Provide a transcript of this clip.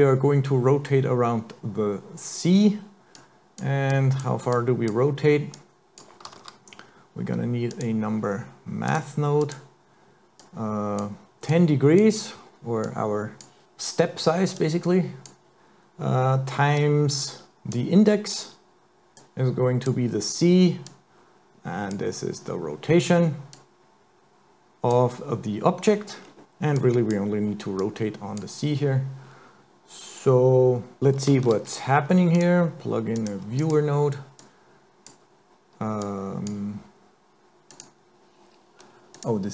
We are going to rotate around the C. And how far do we rotate? We're going to need a number math node. 10 degrees, or our step size basically, times the index is going to be the C, and this is the rotation of the object. And really we only need to rotate on the C here. So let's see what's happening here. Plug in a viewer node. Oh, this